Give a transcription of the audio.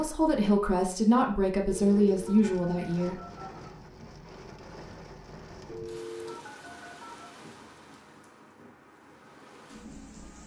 The household at Hillcrest did not break up as early as usual that year.